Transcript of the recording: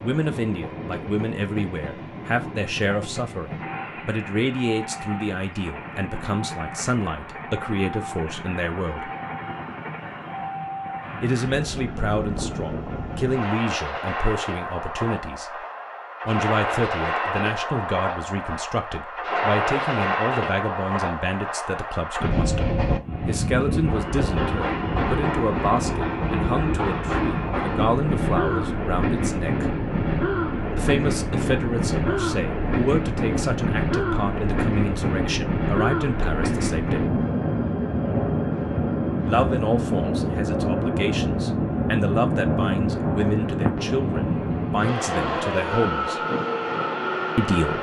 Women of India, like women everywhere, have their share of suffering, but it radiates through the ideal and becomes like sunlight, a creative force in their world. It is immensely proud and strong, killing leisure and pursuing opportunities. On July 30th, the National Guard was reconstructed by taking in all the vagabonds and bandits that the clubs could muster. His skeleton was disinterred, put into a basket, and hung to a tree with a garland of flowers round its neck. The famous Confederates of Marseille, who were to take such an active part in the coming insurrection, arrived in Paris the same day. Love in all forms has its obligations, and the love that binds women to their children binds them to their homes. Ideal.